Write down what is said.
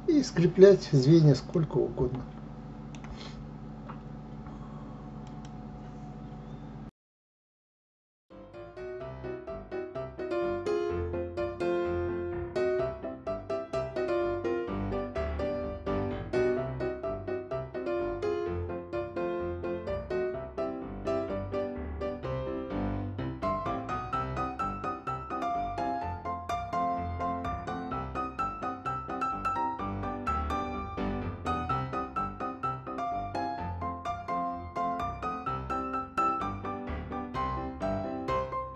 И скреплять звенья сколько угодно.